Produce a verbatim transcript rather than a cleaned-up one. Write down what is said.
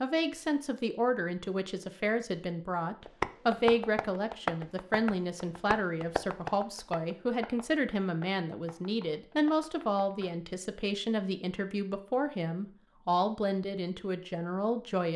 a vague sense of the order into which his affairs had been brought, a vague recollection of the friendliness and flattery of Sir Pohovskoi, who had considered him a man that was needed, and most of all the anticipation of the interview before him, all blended into a general joyous